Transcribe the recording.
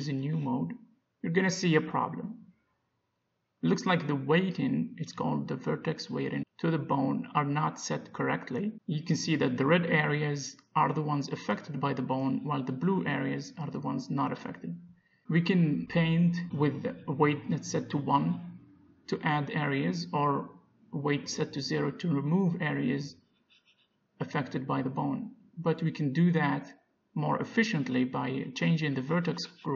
a new mode, you're going to see a problem. It looks like the weighting, it's called the vertex weighting, to the bone are not set correctly. You can see that the red areas are the ones affected by the bone, while the blue areas are the ones not affected. We can paint with a weight that's set to 1 to add areas, or weight set to 0 to remove areas affected by the bone. But we can do that more efficiently by changing the vertex group